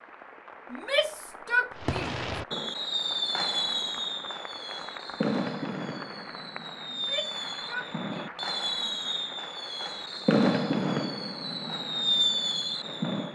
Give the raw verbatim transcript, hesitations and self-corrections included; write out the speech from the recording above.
Mister P!